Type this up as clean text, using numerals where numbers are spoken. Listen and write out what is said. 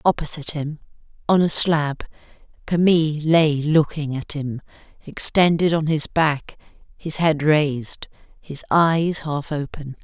Opposite him, on a slab, Camille lay looking at him, extended on his back, his head raised, his eyes half open.